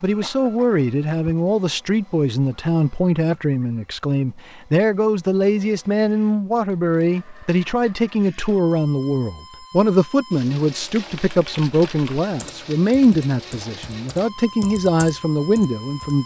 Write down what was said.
But he was so worried at having all the street boys in the town point after him and exclaim, "There goes the laziest man in Waterbury," that he tried taking a tour around the world. One of the footmen, who had stooped to pick up some broken glass, remained in that position without taking his eyes from the window and from